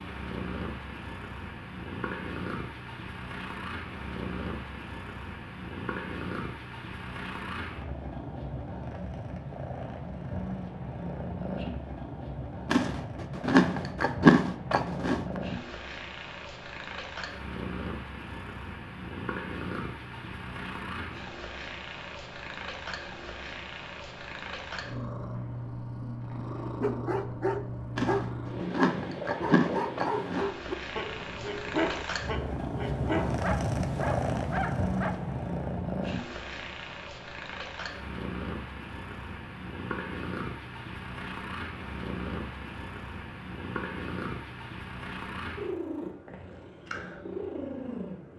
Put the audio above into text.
(no speech)